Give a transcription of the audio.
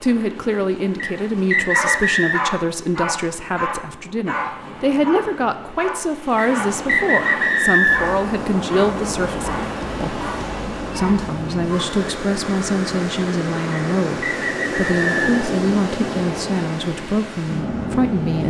The two had clearly indicated a mutual suspicion of each other's industrious habits after dinner. They had never got quite so far as this before. Some quarrel had congealed the surface of it. Sometimes I wish to express my sensations in my own mode, but the uncouth and inarticulate sounds which broke from them frightened me